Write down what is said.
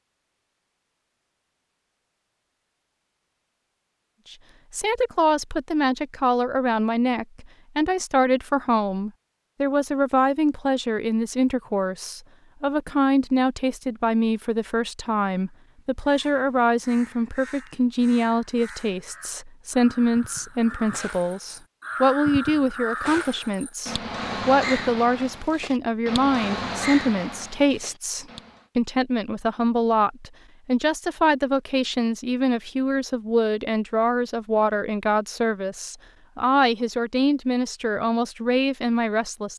Santa Claus put the magic collar around my neck, and I started for home. There was a reviving pleasure in this intercourse, of a kind now tasted by me for the first time, the pleasure arising from perfect congeniality of tastes, sentiments, and principles. What will you do with your accomplishments? What with the largest portion of your mind, sentiments, tastes? Contentment with a humble lot, and justified the vocations even of hewers of wood and drawers of water in God's service. I, his ordained minister, almost rave in my restlessness.